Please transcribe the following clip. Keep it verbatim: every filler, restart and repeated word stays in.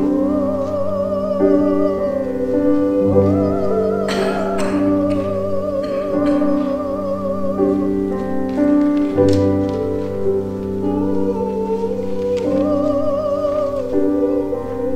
(no speech)